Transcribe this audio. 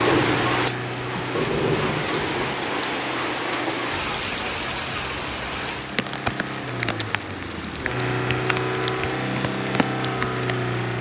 (no speech)